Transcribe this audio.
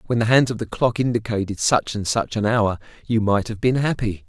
When the hands of the clock indicated such and such an hour, you might have been happy.